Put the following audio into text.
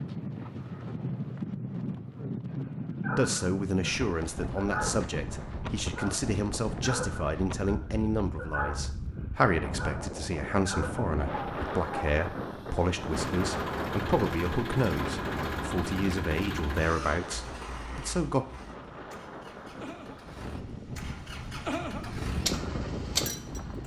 Does so with an assurance that on that subject he should consider himself justified in telling any number of lies. Harry had expected to see a handsome foreigner with black hair, polished whiskers, and probably a hook nose, 40 years of age or thereabouts, but so got...